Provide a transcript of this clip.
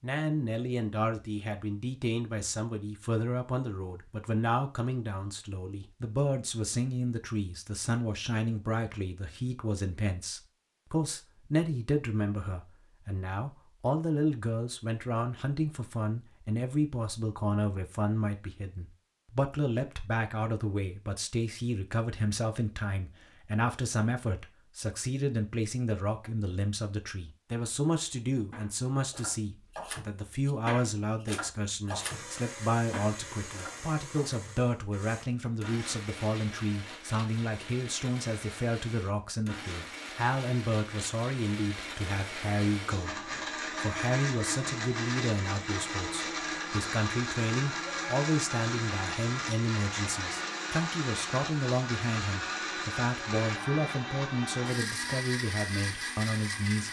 Nan, Nellie, and Dorothy had been detained by somebody further up on the road, but were now coming down slowly. The birds were singing in the trees, the sun was shining brightly, the heat was intense. Of course, Nellie did remember her, and now all the little girls went around hunting for fun in every possible corner where fun might be hidden. Butler leapt back out of the way, but Stacy recovered himself in time, and after some effort, succeeded in placing the rock in the limbs of the tree. There was so much to do and so much to see that the few hours allowed the excursionists slipped by all too quickly. Particles of dirt were rattling from the roots of the fallen tree, sounding like hailstones as they fell to the rocks in the cave. Hal and Bert were sorry indeed to have Harry go, for Harry was such a good leader in outdoor sports, his country training always standing by him in emergencies. Chunky was trotting along behind him, the fat boy full of importance over the discovery they had made, down on his knees